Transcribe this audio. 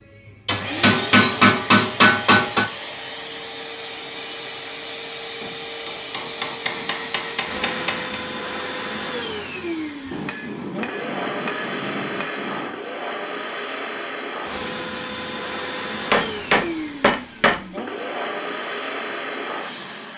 (no speech)